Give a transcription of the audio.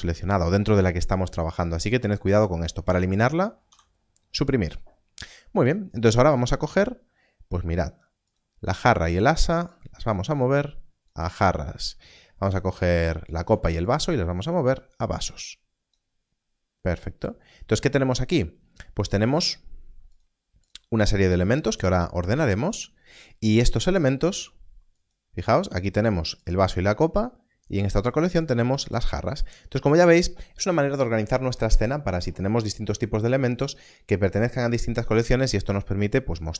seleccionada o dentro de la que estamos trabajando. Así que tened cuidado con esto. Para eliminarla, suprimir. Muy bien, entonces ahora vamos a coger, pues mirad, la jarra y el asa las vamos a mover a jarras. Vamos a coger la copa y el vaso y las vamos a mover a vasos. Perfecto. Entonces, ¿qué tenemos aquí? Pues tenemos una serie de elementos que ahora ordenaremos. Y estos elementos, fijaos, aquí tenemos el vaso y la copa. Y en esta otra colección tenemos las jarras. Entonces, como ya veis, es una manera de organizar nuestra escena para si tenemos distintos tipos de elementos que pertenezcan a distintas colecciones y esto nos permite pues,